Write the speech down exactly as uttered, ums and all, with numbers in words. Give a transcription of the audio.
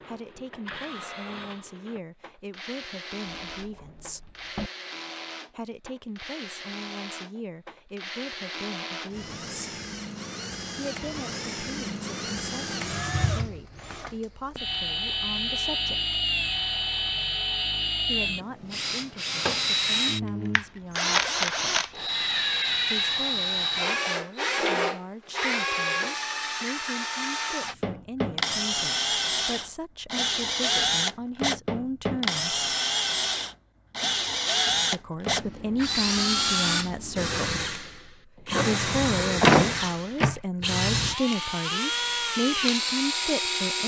Had it taken place only once a year, it would have been a grievance. Had it taken place only once a year, it would have been a grievance. He had been at the pains of consulting Mister Carey, the apothecary, on the subject. He had not much intercourse with any families beyond that circle. His horror of late rolls and large dinner parties made him unfit for any acquaintance but such as would visit him on his own terms. Intercourse with any families beyond that circle. His horror of late hours and large dinner parties made him unfit for